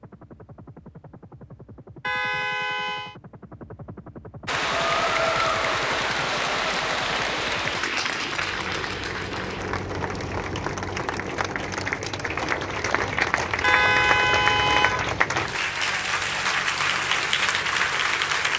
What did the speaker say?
(no speech)